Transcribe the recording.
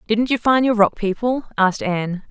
"Didn't you find your rock people?" asked Anne.